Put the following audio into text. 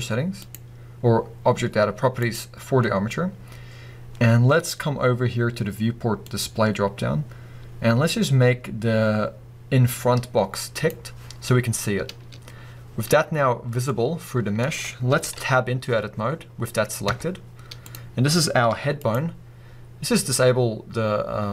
settings or object data properties for the armature. And let's come over here to the viewport display dropdown, and let's just make the in front box ticked so we can see it. With that now visible through the mesh, let's tab into edit mode with that selected. And this is our head bone. Let's just disable the